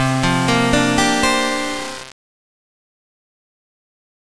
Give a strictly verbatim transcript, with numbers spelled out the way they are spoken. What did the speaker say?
(no speech)